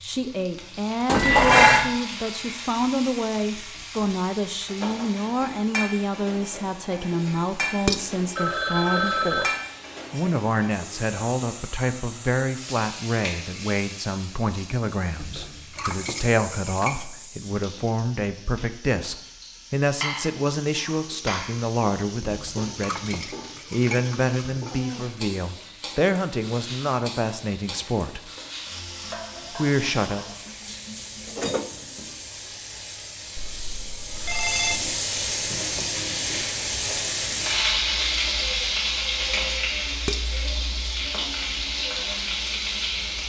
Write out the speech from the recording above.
She ate every bit of food that she found on the way, for neither she nor any of the others had taken a mouthful since the fall before. One of our nets had hauled up a type of very flat ray that weighed some 20 kilograms. With its tail cut off, it would have formed a perfect disc. In essence, it was an issue of stocking the larder with excellent red meat, even better than beef or veal. Bear hunting was not a fascinating sport. We're shut up.